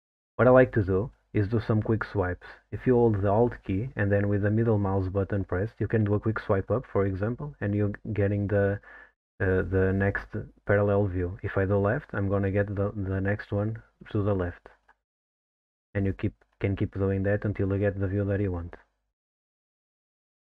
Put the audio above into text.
What I like to do is do some quick swipes. If you hold the Alt key and then with the middle mouse button pressed, you can do a quick swipe up, for example, and you're getting the next parallel view. If I do left, I'm gonna get the next one to the left, and you can keep doing that until you get the view that you want.